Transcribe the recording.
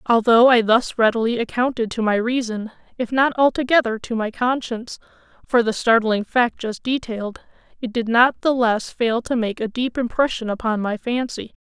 Although I thus readily accounted to my reason, if not altogether to my conscience, for the startling fact just detailed, it did not the less fail to make a deep impression upon my fancy.